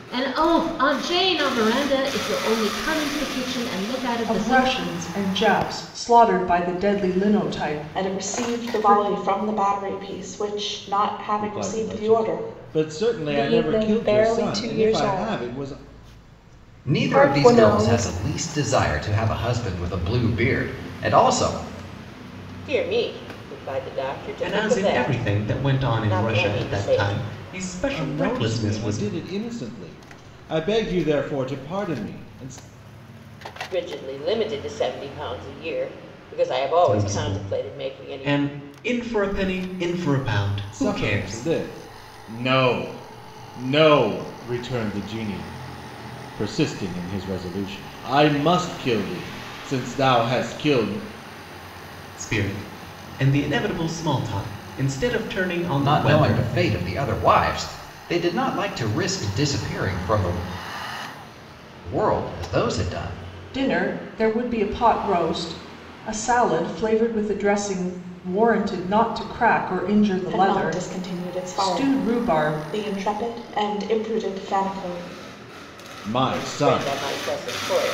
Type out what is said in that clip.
And oh, Aunt Jane on veranda, if you'll only come into the kitchen and look out of the Russians and Japs slaughtered by the deadly linotype. And it received the volley from the battery piece, which, not having received the order. But certainly I never killed your son, and if I have, it was... Neither of these girls has the least desire to have a husband with a blue beard. And also... Dear me, replied the doctor. And as in everything that went on in Russia at that time, his special recklessness was... I did it innocently. I beg you, therefore, to pardon me. Rigidly limited to £70 a year, because I have always contemplated making any... And in for a penny, in for a pound. Who cares? No. No, returned the genie, persisting in his resolution. I must kill thee, since thou hast killed... Spirit, and the inevitable small talk, instead of turning on the weather... Not knowing the fate of the other wives, they did not like to risk disappearing from the world as those had done. Dinner, there would be a pot roast, a salad flavored with a dressing warranted not to crack or injure the leather, discontinued its stewed rhubarb, the intrepid and imprudent Fanico. My son.